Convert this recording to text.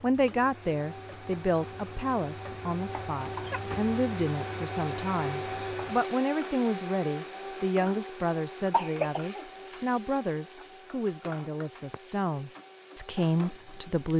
When they got there, they built a palace on the spot and lived in it for some time. But when everything was ready, the youngest brother said to the others, "Now, brothers, who is going to lift the stone?" It came to the blue